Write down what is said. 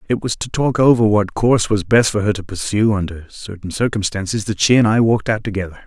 It was to talk over what course was best for her to pursue under certain circumstances that she and I walked out together.